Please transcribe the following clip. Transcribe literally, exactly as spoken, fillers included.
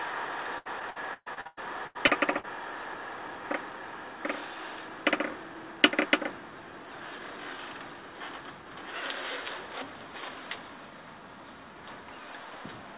(no speech)